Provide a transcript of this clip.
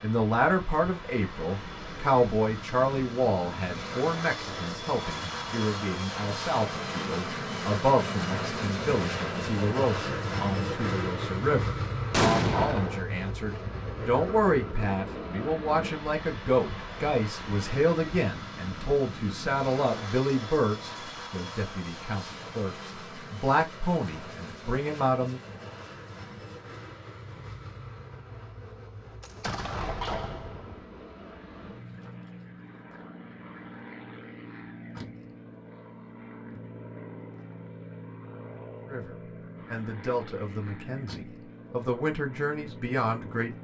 In the latter part of April, cowboy Charlie Wall had 4 Mexicans helping him irrigating alfalfa fields above the Mexican village of Tularosa on the Tularosa River. Bob Hollinger answered, "Don't worry, Pat, we will watch him like a goat." Geist was hailed again and told to saddle up Billy Burt's, the deputy county clerk's, black pony and bring him out on river and the delta of the Mackenzie, of the winter journeys beyond Great